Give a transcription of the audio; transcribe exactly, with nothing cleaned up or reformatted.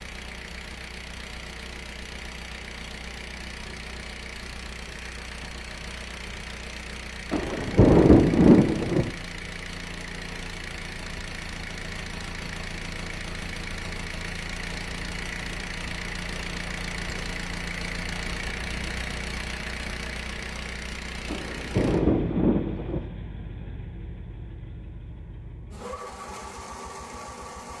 (no speech)